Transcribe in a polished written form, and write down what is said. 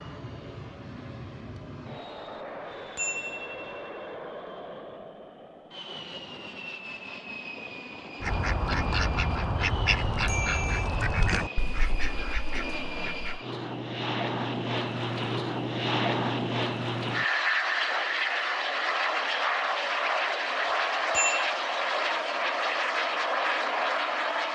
(no speech)